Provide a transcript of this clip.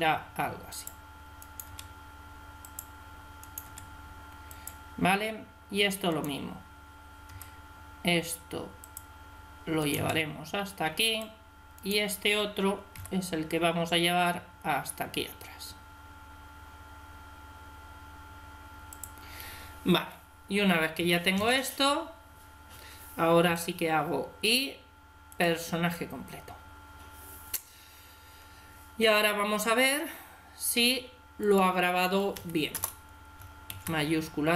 Era algo así. ¿Vale? Y esto lo mismo. Esto lo llevaremos hasta aquí. Y este otro es el que vamos a llevar hasta aquí atrás. Vale. Y una vez que ya tengo esto, ahora sí que hago y personaje completo. Y ahora vamos a ver si lo ha grabado bien. Mayúsculas.